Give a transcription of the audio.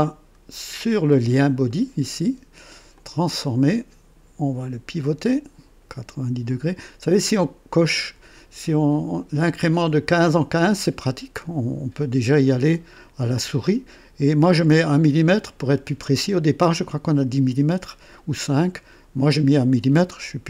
Sur le lien body, ici, transformer, on va le pivoter, 90 degrés. Vous savez, si on coche, l'incrément de 15 en 15, c'est pratique, on peut déjà y aller à la souris. Et moi, je mets 1 mm pour être plus précis. Au départ, je crois qu'on a 10 mm ou 5. Moi, j'ai mis 1 mm, je suis plus